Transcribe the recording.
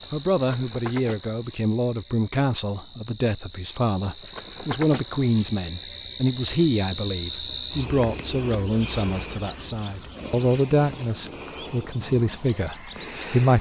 Her brother, who but a year ago became Lord of Broome Castle at the death of his father, was one of the Queen's men, and it was he, I believe, who brought Sir Roland Somers to that side. Although the darkness will conceal his figure, he might